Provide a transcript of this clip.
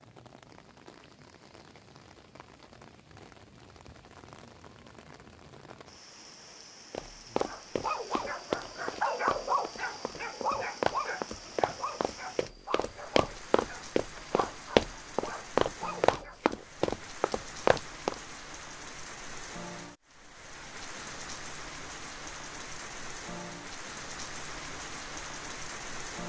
(no speech)